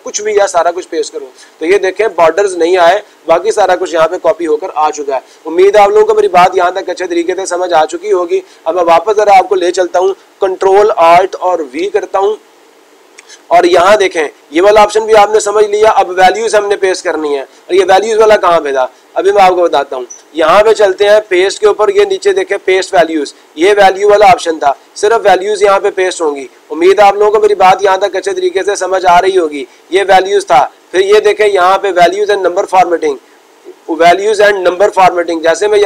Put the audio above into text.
कुछ भी या सारा कुछ पेस्ट करूँ। तो ये देखें बॉर्डर्स नहीं आए, बाकी सारा कुछ यहाँ पे कॉपी होकर आ चुका है। उम्मीद है आप लोगों को मेरी बात यहाँ तक अच्छे तरीके से समझ आ चुकी होगी। अब मैं वापस जरा आपको ले चलता हूँ, कंट्रोल Alt और V करता हूँ और यहाँ देखें ये वाला ऑप्शन भी आपने समझ लिया। अब वैल्यूज हमने पेस्ट करनी है और ये वैल्यूज वाला कहाँ भेजा अभी मैं आपको बताता हूँ। यहाँ पे चलते हैं पेस्ट के ऊपर, ये नीचे देखें पेस्ट वैल्यूज, ये वैल्यू वाला ऑप्शन था, सिर्फ वैल्यूज यहाँ पे पेस्ट होंगी। उम्मीद है आप लोगों को मेरी बात यहाँ तक अच्छे तरीके से समझ आ रही होगी। ये वैल्यूज था, फिर ये देखें यहाँ पे values and number formatting, values and number formatting, जैसे मैं